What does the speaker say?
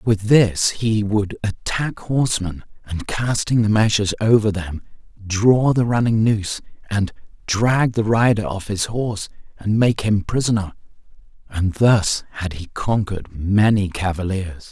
With this he would attack horsemen, and casting the meshes over them, draw the running noose, and drag the rider off his horse, and make him prisoner. And thus had he conquered many cavaliers.